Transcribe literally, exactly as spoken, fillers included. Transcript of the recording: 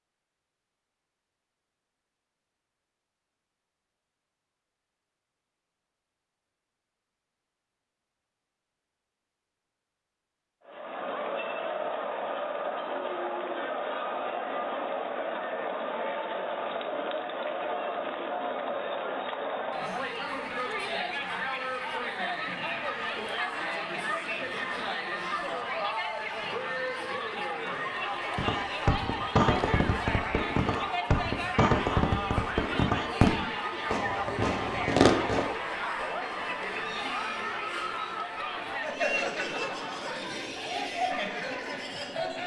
(no speech)